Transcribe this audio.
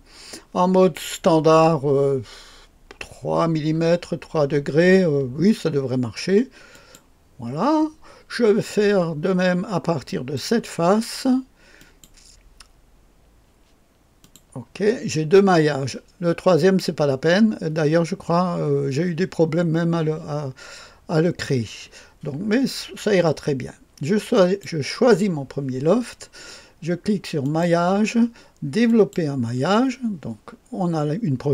En mode standard, 3 mm, 3 degrés, oui, ça devrait marcher. Voilà. Je vais faire de même à partir de cette face. Ok, j'ai 2 maillages. Le troisième, c'est pas la peine. D'ailleurs, je crois, j'ai eu des problèmes même à le créer. Donc, mais ça ira très bien. Je choisis mon premier loft. Je clique sur maillage, développer un maillage. Donc, on a une projection.